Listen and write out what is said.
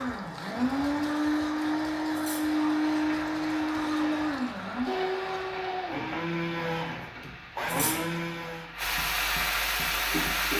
(no speech)